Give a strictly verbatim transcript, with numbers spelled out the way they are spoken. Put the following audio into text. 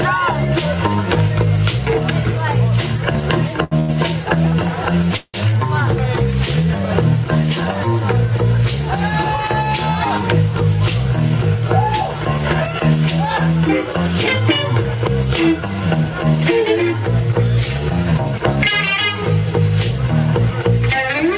(no speech)